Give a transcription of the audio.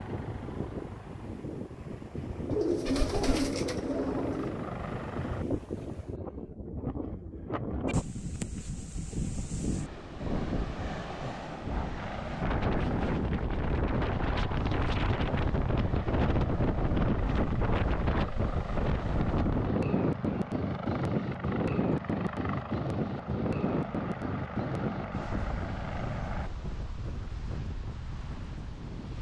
(no speech)